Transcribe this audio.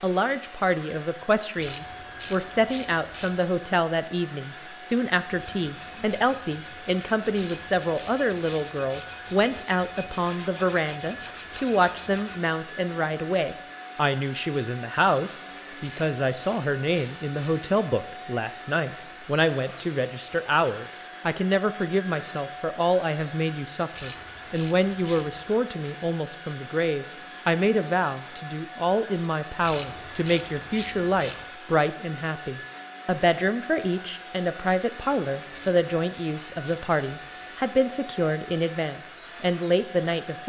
A large party of equestrians were setting out from the hotel that evening, soon after tea, and Elsie, in company with several other little girls, went out upon the veranda to watch them mount and ride away. I knew she was in the house because I saw her name in the hotel book last night when I went to register hours. I can never forgive myself for all I have made you suffer, and when you were restored to me almost from the grave, I made a vow to do all in my power to make your future life bright and happy. A bedroom for each and a private parlor for the joint use of the party had been secured in advance, and late the night before,